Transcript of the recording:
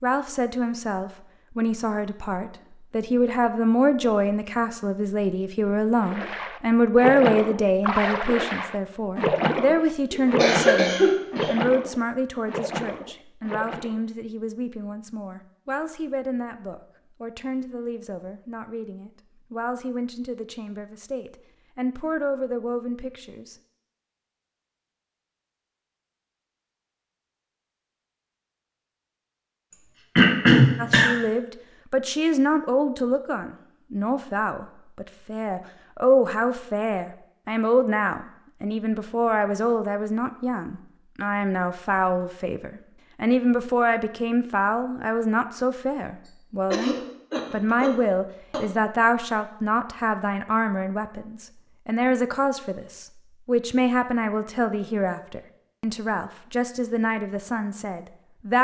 Ralph said to himself, when he saw her depart, that he would have the more joy in the castle of his lady if he were alone, and would wear away the day in better patience therefore. Therewith he turned away suddenly, and rode smartly towards his church, and Ralph deemed that he was weeping once more. Whiles he read in that book, or turned the leaves over, not reading it, whiles he went into the chamber of estate, and pored over the woven pictures, hath she lived, but she is not old to look on, nor foul, but fair. Oh, how fair! I am old now, and even before I was old I was not young. I am now foul of favour, and even before I became foul I was not so fair. Well then, but my will is that thou shalt not have thine armour and weapons, and there is a cause for this, which mayhappen I will tell thee hereafter. And to Ralph, just as the Knight of the Sun said,